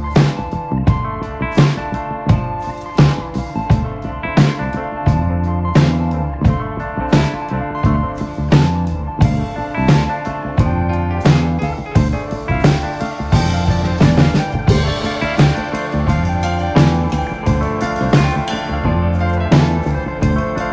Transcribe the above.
(no speech)